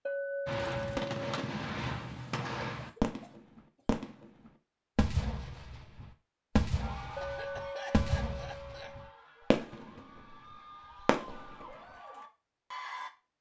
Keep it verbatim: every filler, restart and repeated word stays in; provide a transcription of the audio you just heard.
(no speech)